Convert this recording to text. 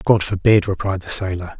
God forbid, replied the sailor.